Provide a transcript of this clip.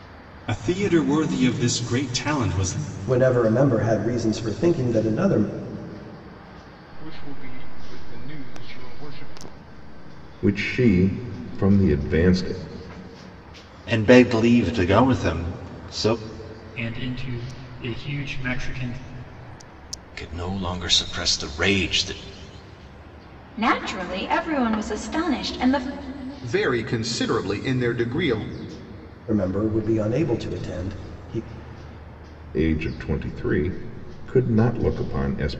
A theater worthy of this great talent was... Whenever a member had reasons for thinking that another... Which will be with the news, your worship. Which she, from the advanced... And begged leave to go with him, so... And into a huge Mexican... Could no longer suppress the rage that... Naturally, everyone was astonished, and the... Vary considerably in their degree of... Remember, would be unable to attend. He... Age of 23, could not look upon as...